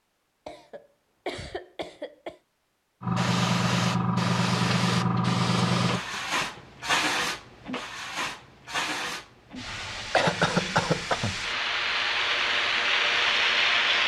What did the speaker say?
(no speech)